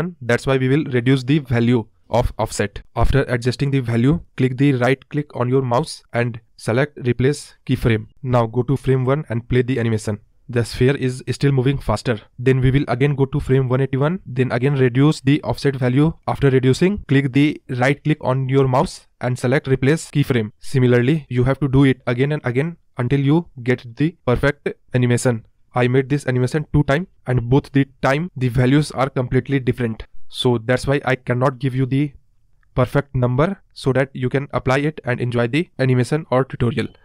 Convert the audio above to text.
That's why we will reduce the value of offset. After adjusting the value, click the right click on your mouse and select replace keyframe. Now go to frame 1 and play the animation. The sphere is still moving faster. Then we will again go to frame 181. Then again reduce the offset value. After reducing, click the right click on your mouse and select replace keyframe. Similarly, you have to do it again and again until you get the perfect animation. I made this animation 2 times and both the time the values are completely different. So that's why I cannot give you the perfect number so that you can apply it and enjoy the animation or tutorial.